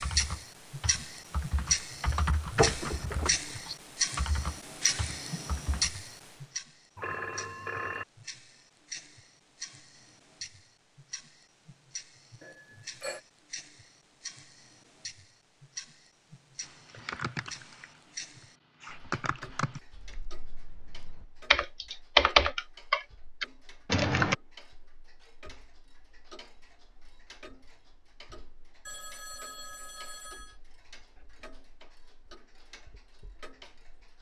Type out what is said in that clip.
(no speech)